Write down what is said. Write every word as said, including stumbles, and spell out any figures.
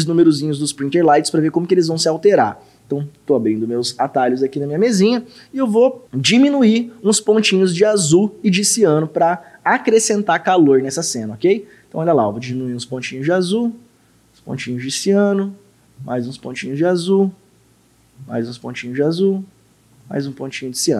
numerozinhos dos printer lights para ver como que eles vão se alterar. Então, estou abrindo meus atalhos aqui na minha mesinha e eu vou diminuir uns pontinhos de azul e de ciano para acrescentar calor nessa cena, ok? Então, olha lá, eu vou diminuir uns pontinhos de azul, uns pontinhos de ciano, mais uns pontinhos de azul, mais uns pontinhos de azul, mais um pontinho de ciano.